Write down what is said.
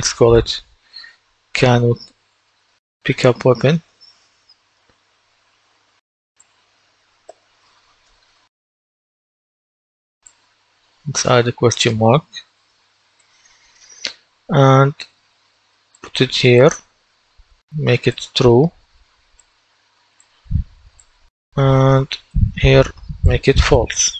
let's call it cannot pick up weapon. Let's add a question mark and put it here, make it true, and here make it false.